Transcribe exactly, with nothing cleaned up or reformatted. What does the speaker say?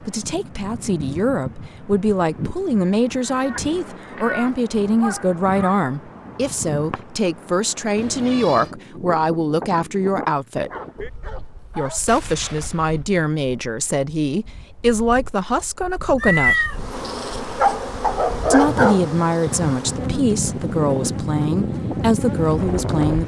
But to take Patsy to Europe would be like pulling the Major's eye teeth or amputating his good right arm. If so, take first train to New York, where I will look after your outfit." "Your selfishness, my dear Major," said he, "is like the husk on a coconut." It's not that he admired so much the piece the girl was playing as the girl who was playing the